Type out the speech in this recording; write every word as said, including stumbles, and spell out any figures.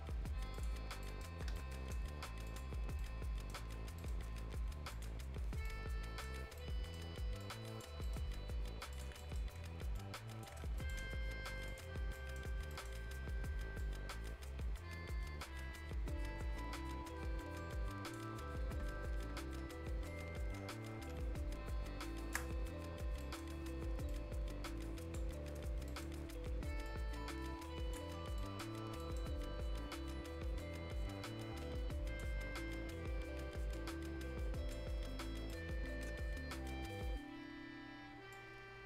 (no speech)